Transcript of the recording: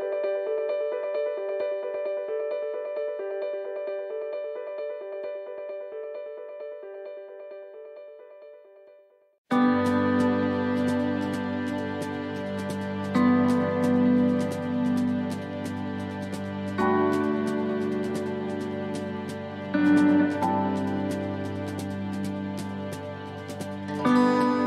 (no speech)